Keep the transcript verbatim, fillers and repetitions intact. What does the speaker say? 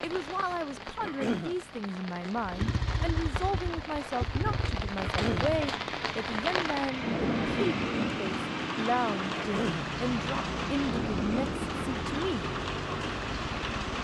It was while I was pondering these things in my mind, and resolving with myself not to give myself away, that the young man with the key face lounged in and dropped into the next seat to me.